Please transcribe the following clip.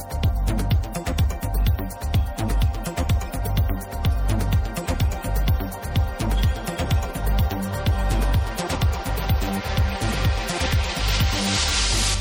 (no speech)